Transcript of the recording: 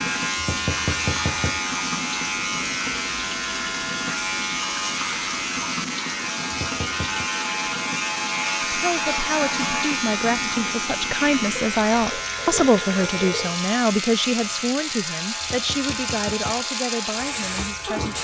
How is the power to produce my gratitude for such kindness as I ought? Possible for her to do so now, because she had sworn to him that she would be guided altogether by him in his present